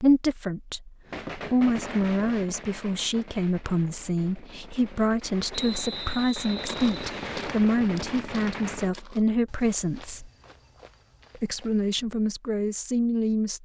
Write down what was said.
indifferent, almost morose before she came upon the scene. He brightened to a surprising extent the moment he found himself in her presence. Explanation for Miss Gray's seemingly